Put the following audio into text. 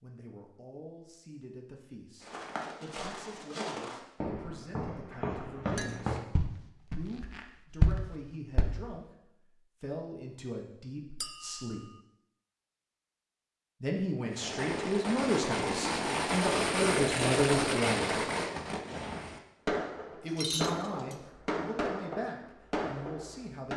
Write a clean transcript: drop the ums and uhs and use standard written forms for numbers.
When they were all seated at the feast, the Prince of Wales presented the cup to Verbinus, who, directly he had drunk, fell into a deep sleep. Then he went straight to his mother's house, and the heart of his mother was glad. It was not I. Look at my back, and you will see how the